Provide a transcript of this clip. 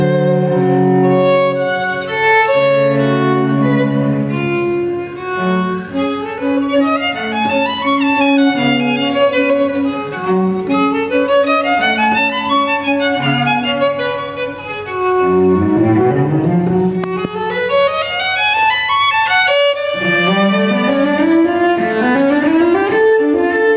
(no speech)